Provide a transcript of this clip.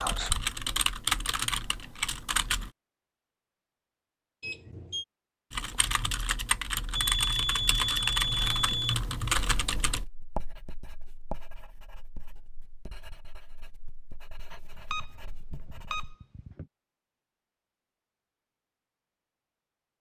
house.